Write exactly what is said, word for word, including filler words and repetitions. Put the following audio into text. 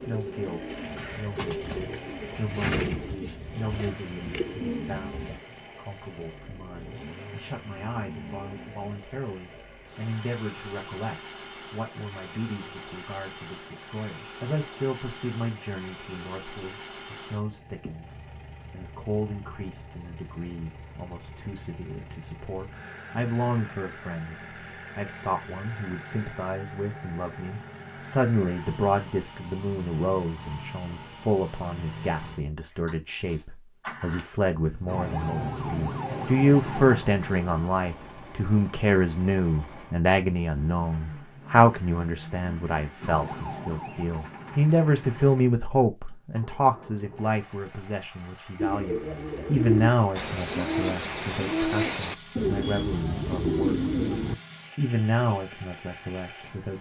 Não kill, no hit, no money, no moving, down, comfortable mind. I shut my eyes involuntarily and endeavored to recollect what were my duties with regard to this destroyer. As I still pursued my journey to the northward, the snows thickened, and the cold increased in a degree almost too severe to support. I have longed for a friend. I have sought one who would sympathize with and love me. Suddenly the broad disk of the moon arose and shone full upon his ghastly and distorted shape, as he fled with more than mortal speed. To you, first entering on life, to whom care is new and agony unknown, how can you understand what I have felt and still feel? He endeavors to fill me with hope, and talks as if life were a possession which he valued. Even now I cannot recollect without passion my reveries on the work. Even now I cannot recollect without